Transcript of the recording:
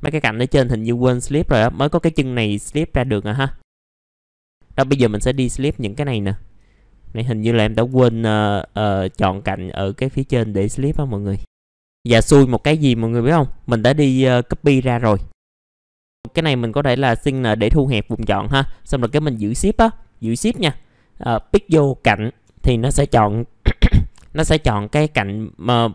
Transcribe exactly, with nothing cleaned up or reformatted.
Mấy cái cạnh ở trên hình như quên slip rồi á, mới có cái chân này slip ra được à ha. Đó, bây giờ mình sẽ đi slip những cái này nè. Này hình như là em đã quên uh, uh, chọn cạnh ở cái phía trên để slip á mọi người. Và xui một cái gì mọi người biết không? Mình đã đi uh, copy ra rồi. Cái này mình có thể là xin để thu hẹp vùng chọn ha. Xong rồi cái mình giữ ship á, giữ ship nha. Uh, pick vô cạnh thì nó sẽ chọn nó sẽ chọn cái cạnh uh,